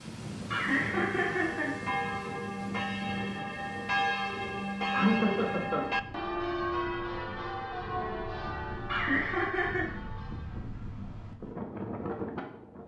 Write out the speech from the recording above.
(no speech)